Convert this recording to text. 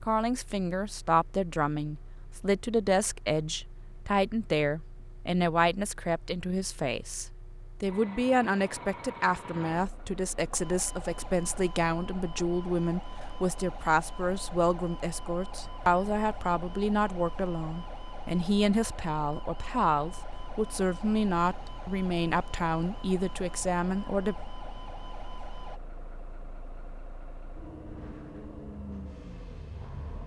Carling's fingers stopped their drumming, slid to the desk edge, tightened there, and a whiteness crept into his face. There would be an unexpected aftermath to this exodus of expensively gowned and bejeweled women with their prosperous, well-groomed escorts. Bowser had probably not worked alone, and he and his pal, or pals, would certainly not remain uptown either to examine or debate.